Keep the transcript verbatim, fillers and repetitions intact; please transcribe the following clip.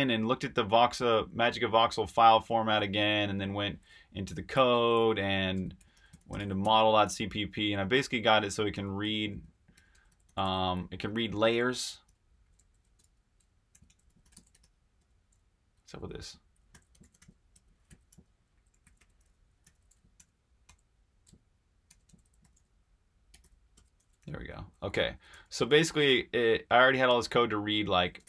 and looked at the Voxa, Magica Voxel file format again, and then went into the code and went into model.cpp, and I basically got it so it can read, um, it can read layers. What's up with this? There we go. Okay, so basically, it, I already had all this code to read like